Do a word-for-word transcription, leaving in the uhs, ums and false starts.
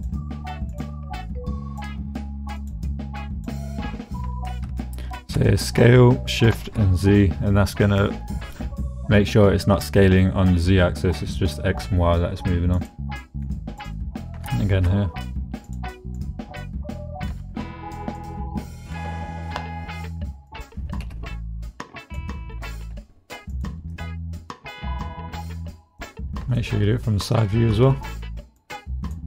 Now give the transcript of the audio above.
So scale, shift and Z, and that's gonna make sure it's not scaling on the Z axis, it's just X and Y that it's moving on. And again here. Make sure you do it from the side view as well.